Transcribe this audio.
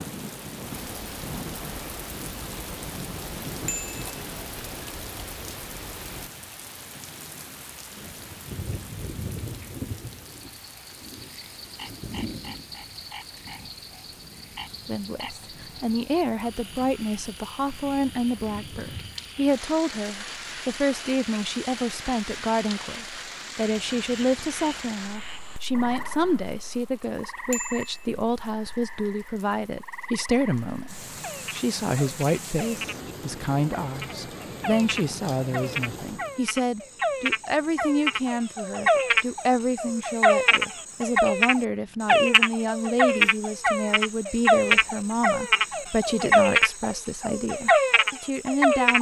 West, and the air had the brightness of the hawthorn and the blackbird. He had told her, the first evening she ever spent at Gardencourt, that if she should live to suffer enough, she might someday see the ghost with which the old house was duly provided. He stared a moment. She saw his white face, his kind eyes. Then she saw there was nothing. He said, "Do everything you can for her. Do everything she'll let you." Isabel wondered if not even the young lady he was to marry would be there with her mamma, but she did not express this idea. An endowment